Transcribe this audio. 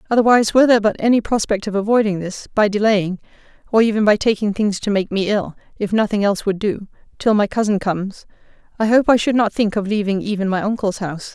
Otherwise, were there but any prospect of avoiding this, by delaying, or even by taking things to make me ill, if nothing else would do, till my cousin comes, I hope I should not think of leaving even my uncle's house,